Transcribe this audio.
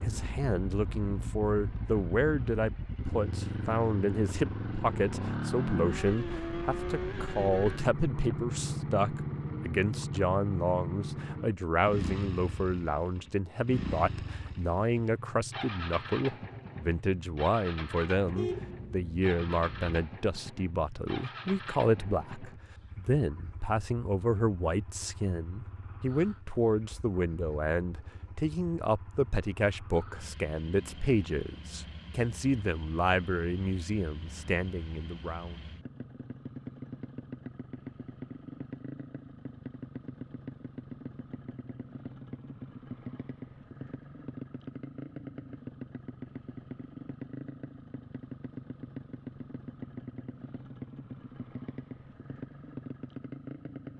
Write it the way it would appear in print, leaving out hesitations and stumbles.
his hand looking for the where did I put found in his hip pocket soap lotion. Have to call tepid paper stuck against John Long's. A drowsing loafer lounged in heavy thought, gnawing a crusted knuckle. Vintage wine for them. The year marked on a dusty bottle. We call it black. Then, passing over her white skin, he went towards the window and, taking up the petty cash book, scanned its pages. Can see them, library, museum, standing in the round.